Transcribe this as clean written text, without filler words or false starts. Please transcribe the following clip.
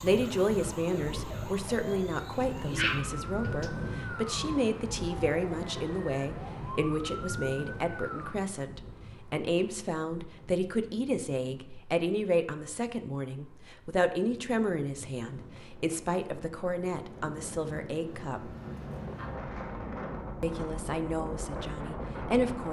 Lady Julia's manners were certainly not quite those of Mrs. Roper, but she made the tea very much in the way in which it was made at Burton Crescent, and Ames found that he could eat his egg, at any rate on the second morning, without any tremor in his hand, in spite of the coronet on the silver egg cup. "Ridiculous, I know," said Johnny, "and of course